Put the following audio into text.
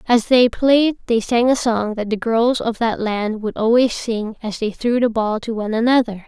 As they played, they sang a song that the girls of that land would always sing as they threw the ball to one another.